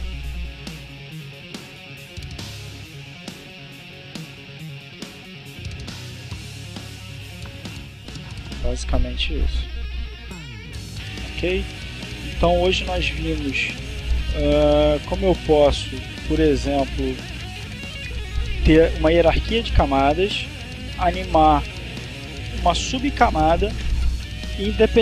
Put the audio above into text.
Basicamente isso. Ok? Então hoje nós vimos como eu posso, por exemplo, ter uma hierarquia de camadas, animar uma subcamada independente